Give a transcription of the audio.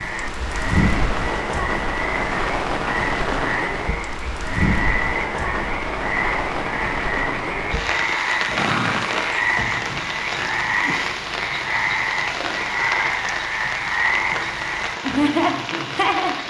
(no speech)